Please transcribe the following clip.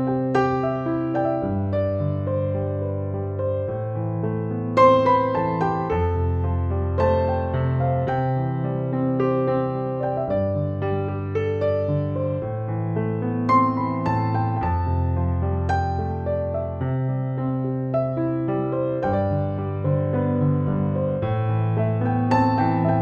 (no speech)